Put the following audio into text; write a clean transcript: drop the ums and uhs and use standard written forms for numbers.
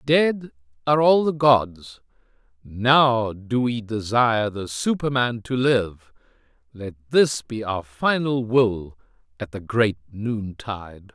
Dead are all the gods. Now do we desire the Superman to live. Let this be our final will at the great noontide.